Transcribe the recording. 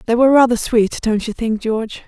They were rather sweet, don't you think, George?